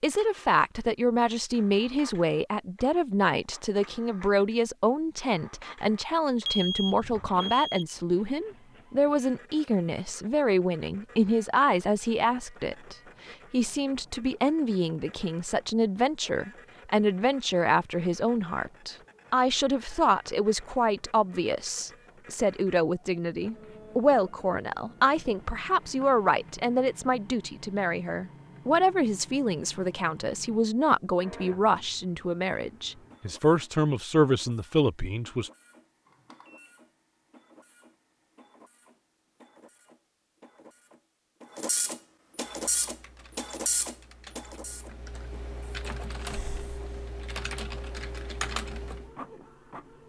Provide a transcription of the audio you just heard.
Is it a fact that your majesty made his way at dead of night to the King of Barodia's own tent and challenged him to mortal combat and slew him? There was an eagerness, very winning, in his eyes as he asked it. He seemed to be envying the king such an adventure after his own heart. "I should have thought it was quite obvious," said Udo with dignity. "Well, Coronel, I think perhaps you are right, and that it's my duty to marry her." Whatever his feelings for the Countess, he was not going to be rushed into a marriage. His first term of service in the Philippines was